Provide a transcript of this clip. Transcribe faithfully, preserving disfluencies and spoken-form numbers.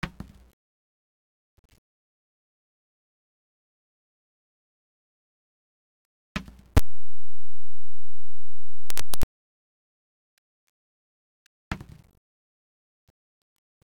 (no speech)